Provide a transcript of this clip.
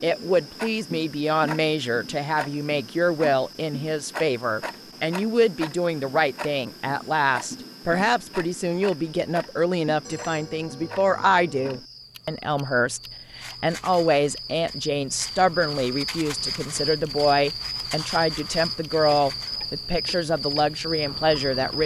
It would please me beyond measure to have you make your will in his favor, and you would be doing the right thing at last. Perhaps pretty soon you'll be getting up early enough to find things before I do. In Elmhurst. And always Aunt Jane stubbornly refused to consider the boy and tried to tempt the girl with pictures of the luxury and pleasure that